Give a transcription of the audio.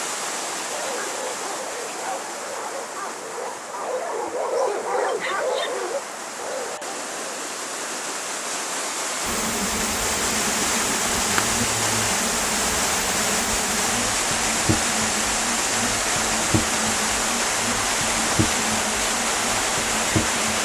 (no speech)